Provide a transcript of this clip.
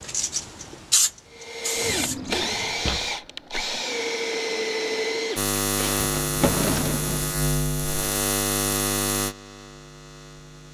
(no speech)